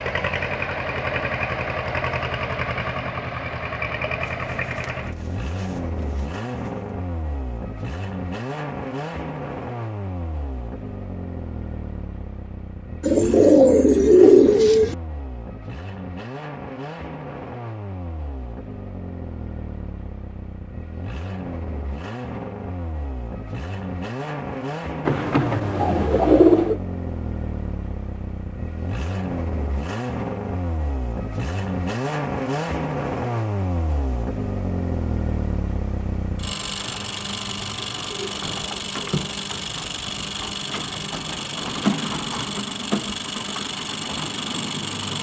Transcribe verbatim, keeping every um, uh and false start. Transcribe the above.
(no speech)